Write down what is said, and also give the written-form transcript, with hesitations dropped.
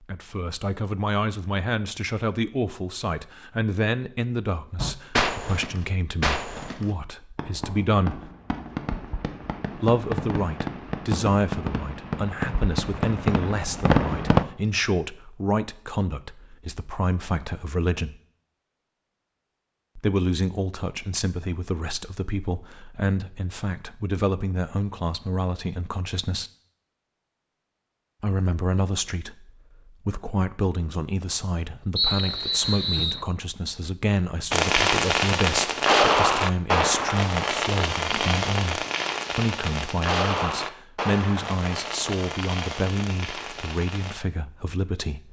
At first I covered my eyes with my hands to shut out the awful sight, and then, in the darkness, the question came to me, what is to be done? Love of the right, desire for the right, unhappiness with anything less than the right, in short, right conduct, is the prime factor of religion. They were losing all touch and sympathy with the rest of the people, and, in fact, were developing their own class morality and consciousness. I remember another street, with quiet buildings on either side, and the panic that smote me into consciousness as again I saw the people of the abyss, but this time in a streamlet flow that came on, honeycombed by arrogance, men whose eyes saw beyond the very need the radiant figure of liberty